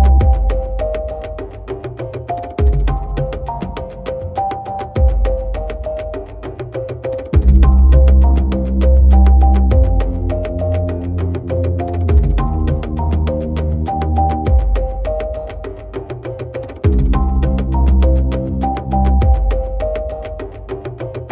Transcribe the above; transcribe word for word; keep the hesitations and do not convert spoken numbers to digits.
(no speech)